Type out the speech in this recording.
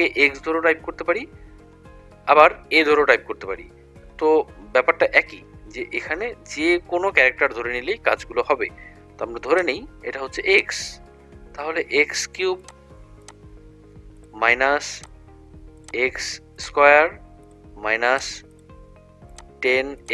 X ধরেও type করতে পারি, আবার এ ধরেও টাইপ করতে পারি। তো ব্যাপারটা একই, যে এখানে যে কোনো ক্যারেক্টার ধরে নিলেই কাজগুলো হবে। তো আমরা ধরে নিই এটা হচ্ছে এক্স, তাহলে x cube minus x square minus 10